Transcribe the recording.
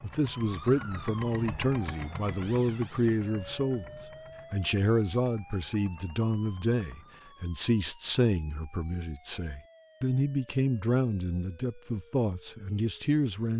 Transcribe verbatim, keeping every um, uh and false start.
But this was written from all eternity by the will of the Creator of souls. And Scheherazade perceived the dawn of day, and ceased saying her permitted say. Then he became drowned in the depth of thoughts, and his tears ran